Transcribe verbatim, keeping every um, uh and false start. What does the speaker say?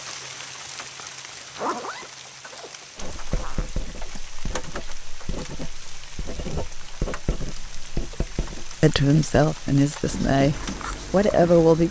Said to himself in his dismay, "Whatever will be